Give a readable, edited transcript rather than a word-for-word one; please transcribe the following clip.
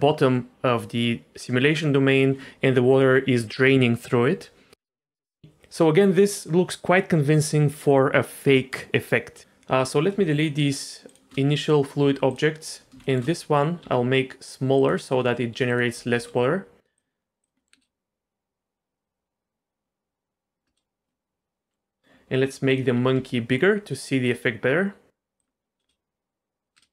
bottom of the simulation domain and the water is draining through it. So again, this looks quite convincing for a fake effect. So let me delete these initial fluid objects. In this one, I'll make smaller so that it generates less water. And let's make the monkey bigger to see the effect better.